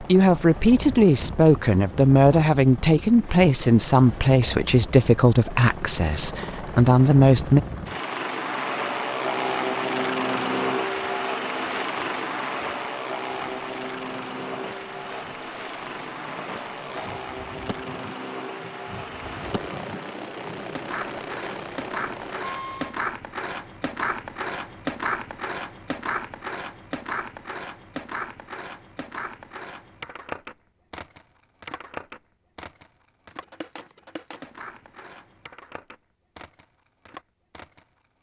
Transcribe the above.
You have repeatedly spoken of the murder having taken place in some place which is difficult of access, and under most...